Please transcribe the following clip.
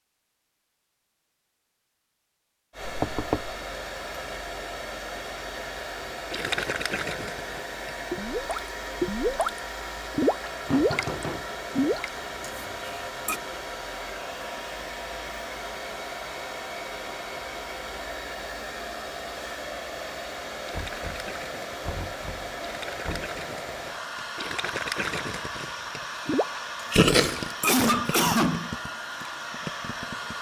(no speech)